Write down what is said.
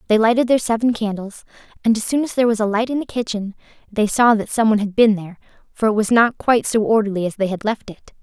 They lighted their 7 candles, and as soon as there was a light in the kitchen, they saw that someone had been there, for it was not quite so orderly as they had left it.